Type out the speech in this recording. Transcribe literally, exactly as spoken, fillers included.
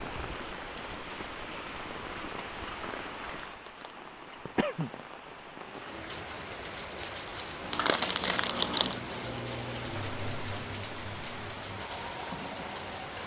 (no speech)